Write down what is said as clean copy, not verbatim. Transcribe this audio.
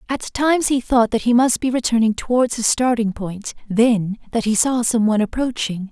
At times he thought that he must be returning towards his starting point, then that he saw someone approaching.